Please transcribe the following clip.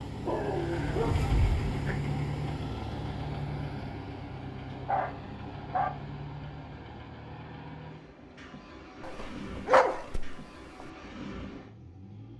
(no speech)